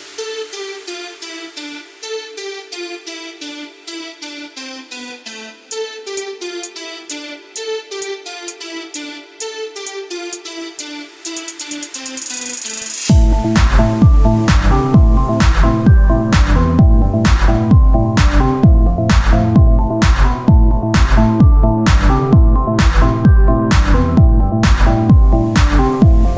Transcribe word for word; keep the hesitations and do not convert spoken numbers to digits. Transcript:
(no speech)